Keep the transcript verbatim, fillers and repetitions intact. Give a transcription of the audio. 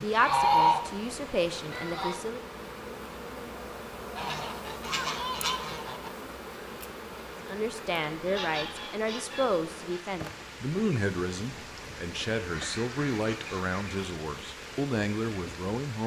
The obstacles to usurpation and the facility. Understand their rights and are disposed to defend them. The moon had risen and shed her silvery light around his oars. Old Angler was rowing home.